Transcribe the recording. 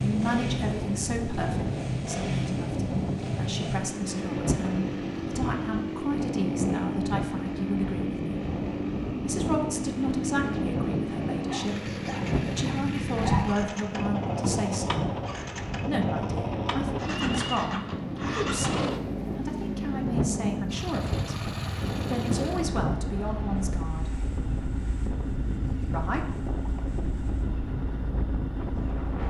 You manage everything so perfectly, so Lady Lufton, as she pressed Mr. Robert's hand, that I am quite at ease now that I find you will agree with me. Mrs. Roberts did not exactly agree with her ladyship, but she hardly thought it worth her while to say so. No, my dear, I think nothing's wrong. I hope so, and I think I may say I'm sure of it. But then it's always well to be on one's guard. Right?